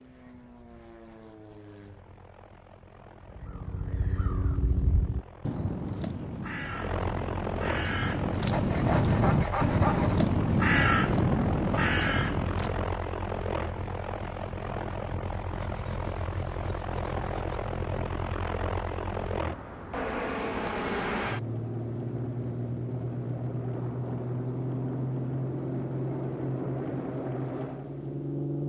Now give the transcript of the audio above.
(no speech)